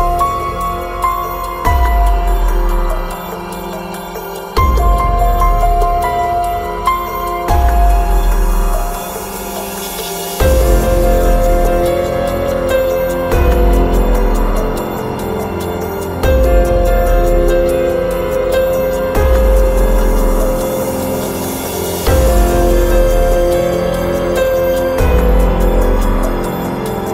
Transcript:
(no speech)